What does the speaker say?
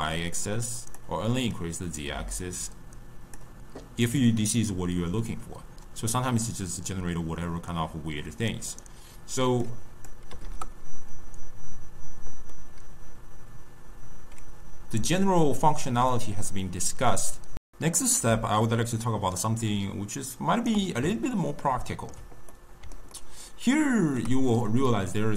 y-axis or only increase the z-axis if this is what you are looking for. So sometimes it just generates whatever kind of weird things. So the general functionality has been discussed. Next step, I would like to talk about something which might be a little bit more practical. Here you will realize there